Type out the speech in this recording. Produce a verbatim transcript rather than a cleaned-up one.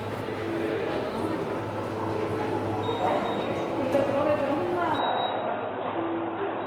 (no speech)